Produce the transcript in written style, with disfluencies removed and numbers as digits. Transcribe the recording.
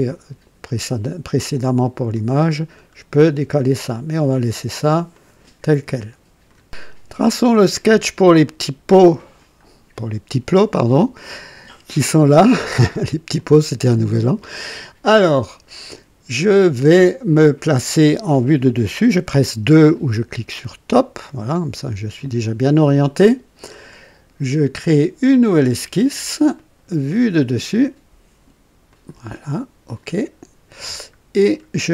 précédemment pour l'image, je peux décaler ça, mais on va laisser ça tel quel. Traçons le sketch pour les petits pots, qui sont là. Les petits pots, c'était un nouvel an. Alors, je vais me placer en vue de dessus, je presse 2 ou je clique sur top, voilà, comme ça je suis déjà bien orienté. Je crée une nouvelle esquisse, vue de dessus, voilà, ok, et je